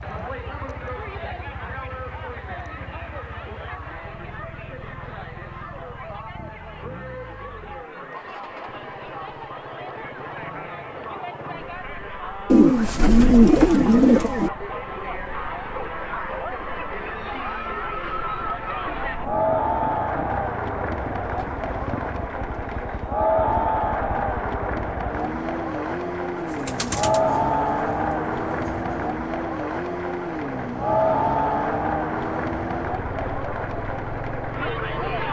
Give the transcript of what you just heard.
(no speech)